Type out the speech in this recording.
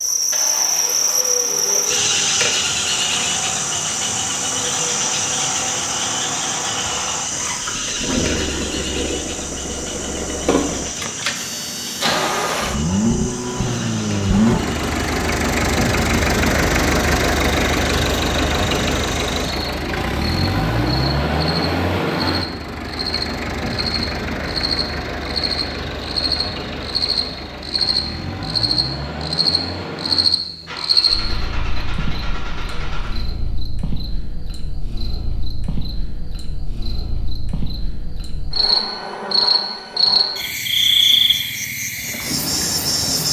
(no speech)